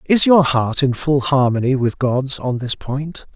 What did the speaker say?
Is your heart in full harmony with God's on this point?